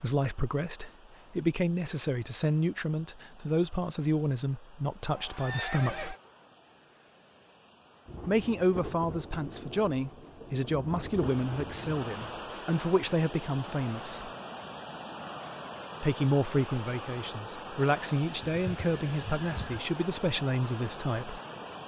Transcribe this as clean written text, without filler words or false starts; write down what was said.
As life progressed, it became necessary to send nutriment to those parts of the organism not touched by the stomach. Making over father's pants for Johnny is a job muscular women have excelled in, and for which they have become famous. Taking more frequent vacations, relaxing each day and curbing his pugnacity should be the special aims of this type.